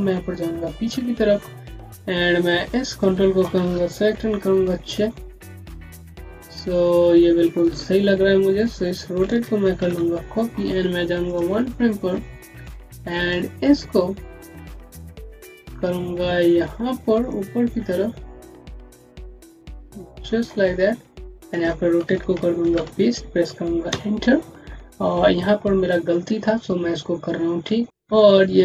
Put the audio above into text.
मैं यहाँ पर जाऊँगा पीछे की तरफ एंड मैं इस कंट्रोल को करूँगा सेलेक्ट एंड करूँगा चेक। सो ये बिल्कुल सही लग रहा है मुझे। सो इस रोटेट को मैं कर लूँगा कॉपी एंड मैं जाऊँगा 1 फ्रेम पर एंड इसको करूँगा यहाँ पर ऊपर की तरफ जस्ट लाइक दैट एंड यहाँ पर रोटेट को कर दूँगा पेस्ट, प्रेस करूँगा एंटर और यहाँ पर मेरा गलती था सो मैं इसको कर रहा हूँ ठीक। और ये